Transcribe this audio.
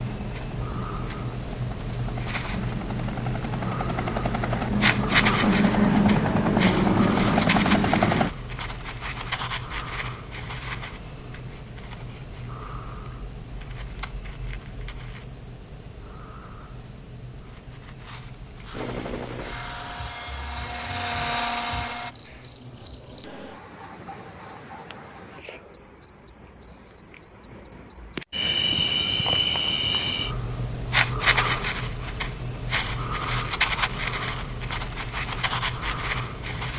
(no speech)